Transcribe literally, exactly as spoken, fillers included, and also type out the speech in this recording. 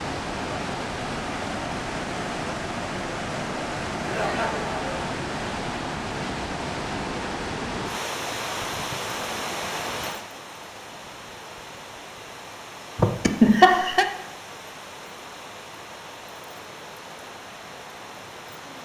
(no speech)